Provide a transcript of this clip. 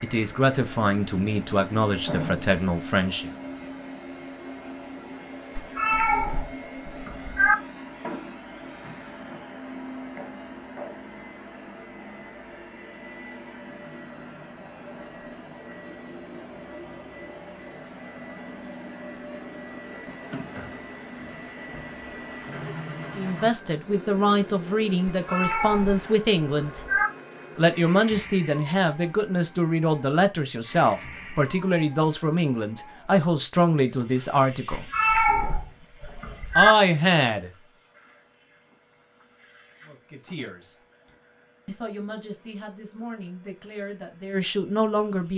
It is gratifying to me to acknowledge the fraternal friendship. Invested with the right of reading the correspondence with England. Let your Majesty then have the goodness to read all the letters yourself, particularly those from England. I hold strongly to this article. I had musketeers. I thought your Majesty had this morning declared that there should no longer be